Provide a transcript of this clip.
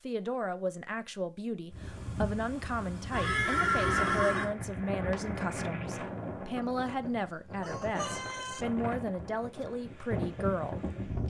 Theodora was an actual beauty, of an uncommon type, in the face of her ignorance of manners and customs. Pamela had never, at her best, been more than a delicately pretty girl.